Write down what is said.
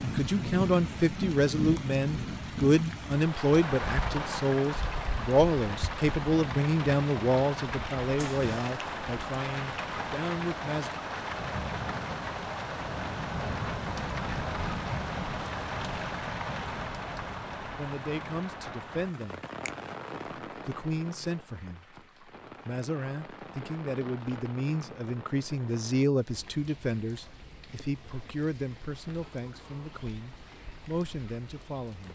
Could you count on 50 resolute men, good, unemployed but active souls, brawlers capable of bringing down the walls of the Palais Royal by crying, "Down with Mazarin"? When the day comes to defend them, the queen sent for him. Mazarin, thinking that it would be the means of increasing the zeal of his two defenders if he procured them personal thanks from the queen, motioned them to follow him.